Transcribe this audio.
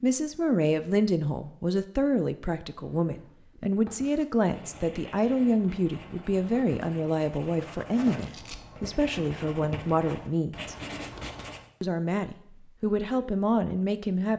Mrs. Moray of Lindenholm was a thoroughly practical woman, and would see at a glance that the idle young beauty would be a very unreliable wife for any man, especially for one of moderate means. There was our Mattie, who would help him on and make him happy.